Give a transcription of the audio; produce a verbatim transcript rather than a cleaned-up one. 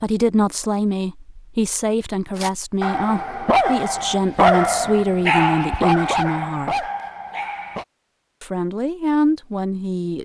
But he did not slay me. He saved and caressed me. Oh, he is gentler and sweeter even than the image in my heart. Friendly, and when he